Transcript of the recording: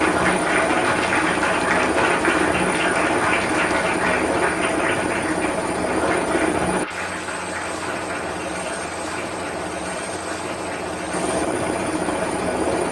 (no speech)